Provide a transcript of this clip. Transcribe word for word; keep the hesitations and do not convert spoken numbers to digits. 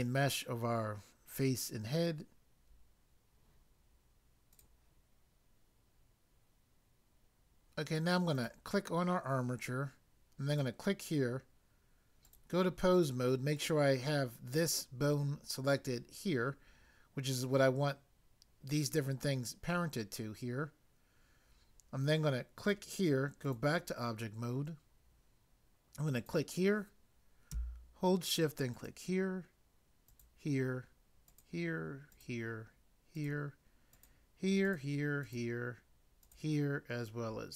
mesh of our face and head. Okay, now I'm going to click on our armature, and then I'm going to click here, go to pose mode, make sure I have this bone selected here, which is what I want these different things parented to here. I'm then going to click here, go back to object mode. I'm going to click here, hold shift and click here, here, here, here, here, here, here, here, here, as well as